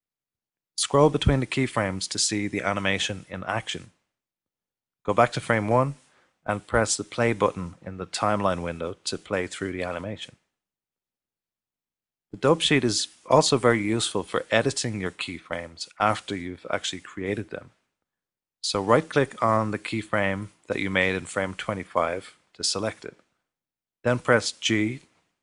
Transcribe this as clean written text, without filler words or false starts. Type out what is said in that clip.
Scroll between the keyframes to see the animation in action. Go back to frame 1 and press the play button in the timeline window to play through the animation. The dope sheet is also very useful for editing your keyframes after you've actually created them. So right-click on the keyframe that you made in frame 25 to select it. Then press G